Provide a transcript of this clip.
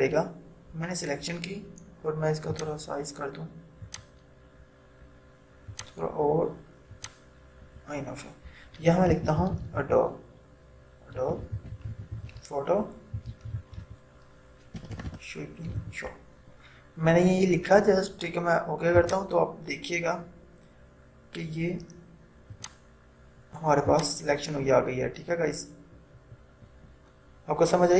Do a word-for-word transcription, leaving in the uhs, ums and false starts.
देगा। मैंने सिलेक्शन की और मैं इसका थोड़ा साइज कर दूं, थोड़ा और इनफ है। यहाँ मैं लिखता हूँ Adobe Adobe photo shaping show. मैंने ये लिखा जस्ट, ठीक है। मैं ओके करता हूँ तो आप देखिएगा कि ये हमारे पास सिलेक्शन हुई आ गई है, ठीक है गाइस। आपको समझ आई?